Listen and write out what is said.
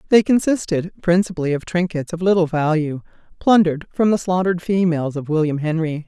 They consisted principally of trinkets of little value, plundered from the slaughtered females of William Henry.